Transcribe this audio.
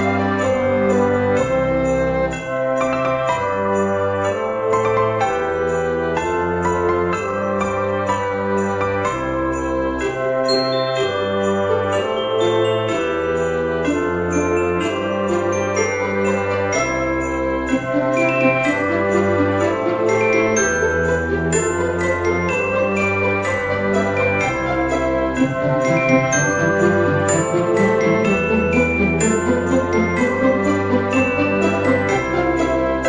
(no speech)